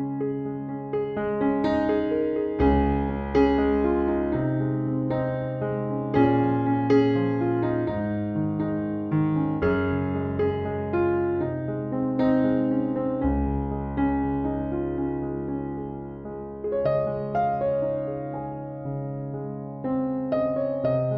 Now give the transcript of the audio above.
(no speech)